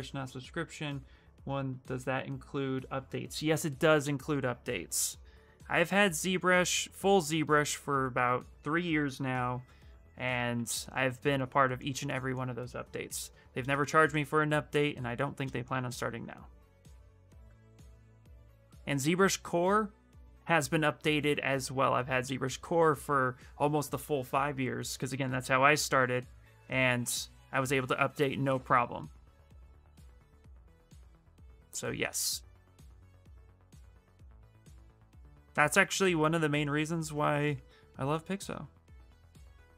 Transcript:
not subscription one. Does that include updates? Yes, it does include updates. I've had ZBrush, full ZBrush, for about 3 years now, and I've been a part of each and every one of those updates. They've never charged me for an update, and I don't think they plan on starting now. And ZBrush Core has been updated as well. I've had ZBrush Core for almost the full 5 years, because again, that's how I started, and I was able to update no problem. So yes. That's actually one of the main reasons why I love Pixo.